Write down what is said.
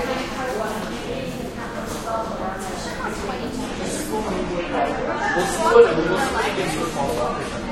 (no speech)